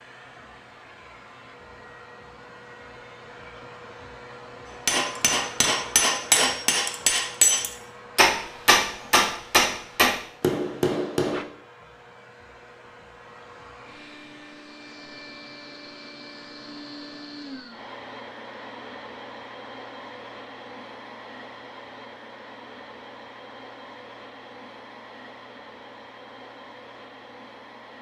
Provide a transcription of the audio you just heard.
(no speech)